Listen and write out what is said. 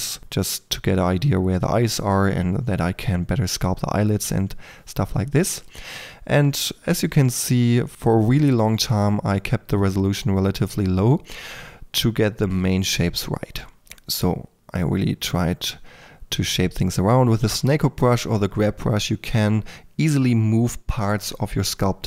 shapes just to get an idea where the eyes are and that I can better sculpt the eyelids and stuff like this. And as you can see, for a really long time I kept the resolution relatively low to get the main shapes right. So I really tried to shape things around. With the snake hook brush or the grab brush, you can easily move parts of your sculpt